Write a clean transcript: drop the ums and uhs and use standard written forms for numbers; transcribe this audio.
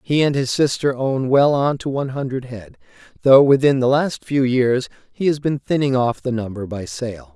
He and his sister own well on to 100 head, though within the last few years he has been thinning off the number by sale.